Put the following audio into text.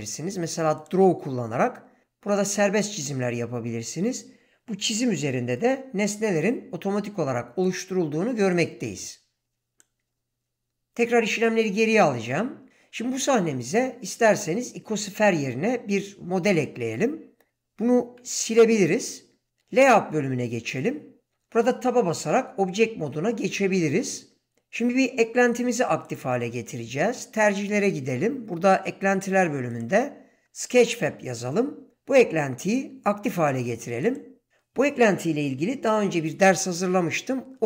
Mesela draw kullanarak burada serbest çizimler yapabilirsiniz. Bu çizim üzerinde de nesnelerin otomatik olarak oluşturulduğunu görmekteyiz. Tekrar işlemleri geriye alacağım. Şimdi bu sahnemize isterseniz ikosfer yerine bir model ekleyelim. Bunu silebiliriz. Layout bölümüne geçelim. Burada taba basarak Object moduna geçebiliriz. Şimdi bir eklentimizi aktif hale getireceğiz. Tercihlere gidelim. Burada eklentiler bölümünde Sketchfab yazalım. Bu eklentiyi aktif hale getirelim. Bu eklentiyle ilgili daha önce bir ders hazırlamıştım.